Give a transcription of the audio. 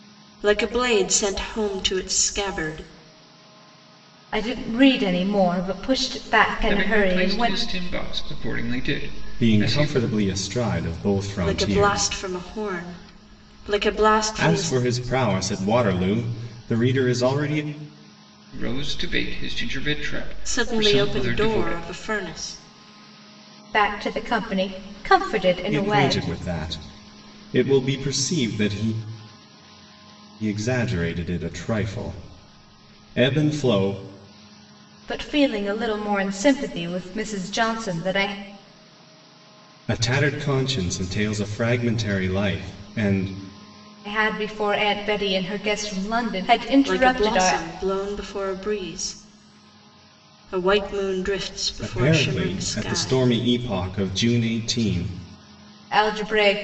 like a blade sent home to its scabbard. I didn't read any more, but pushed it back in a hurry and went... His tin box accordingly did. Being comfortably astride of both frontiers. Like a blast from a horn. Like a blast from... As for his prowess at Waterloo, the reader is already... Rose to bait his gingerbread trap. Suddenly opened door of a furnace. Back to the company, comforted in a way. Acquainted with that. It will be perceived that he exaggerated it a trifle. Ebb and flow. But feeling a little more in sympathy with Mrs. Johnson that I... A tattered conscience entails a fragmentary life, and... I had before Aunt Betty and her guest from London had interrupted like a blossom blown before a breeze. A white moon drifts before a shimmering sky. At the stormy epoch of June 18. Algebraic